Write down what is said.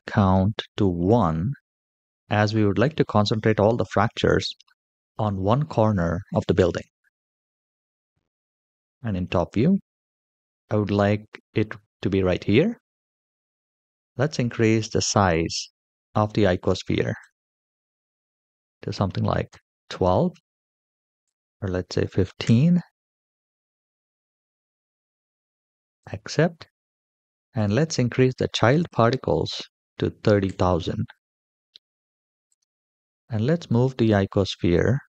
count to 1, as we would like to concentrate all the fractures on one corner of the building. And in top view, I would like it to be right here. Let's increase the size of the icosphere to something like 12, or let's say 15. Accept. And let's increase the child particles to 30,000. And let's move the icosphere